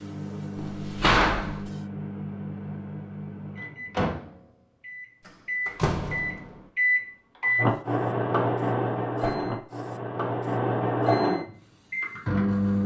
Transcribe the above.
(no speech)